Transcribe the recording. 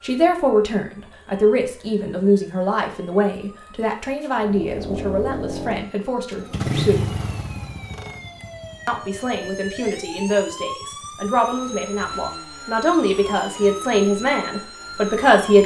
She therefore returned, at the risk even of losing her life in the way, to that train of ideas which her relentless friend had forced her to pursue. Not be slain with impunity in those days, and Robin was made an outlaw, not only because he had slain his man, but because he had